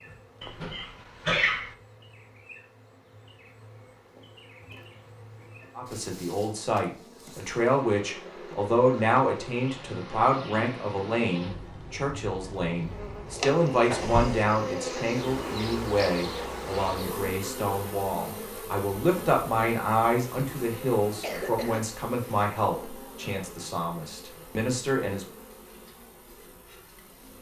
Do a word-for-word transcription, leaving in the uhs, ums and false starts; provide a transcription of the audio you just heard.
Opposite the old site, a trail which, although now attained to the proud rank of a lane, Churchill's Lane, still invites one down its tangled green way along the grey stone wall. I will lift up mine eyes unto the hills from whence cometh my help, chants the psalmist. Minister and his